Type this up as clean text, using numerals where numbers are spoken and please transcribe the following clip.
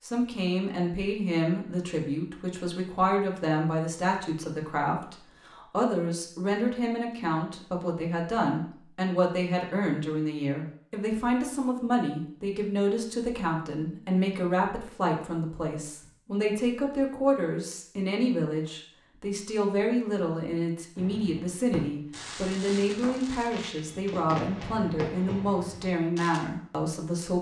Some came and paid him the tribute which was required of them by the statutes of the craft. Others rendered him an account of what they had done, and what they had earned during the year. If they find a sum of money, they give notice to the captain, and make a rapid flight from the place. When they take up their quarters in any village, they steal very little in its immediate vicinity, but in the neighboring parishes they rob and plunder in the most daring manner. House of the